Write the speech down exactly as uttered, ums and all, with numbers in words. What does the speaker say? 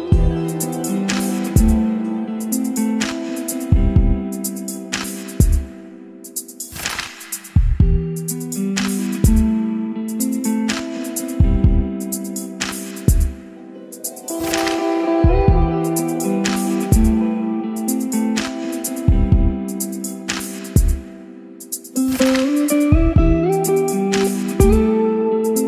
(no speech)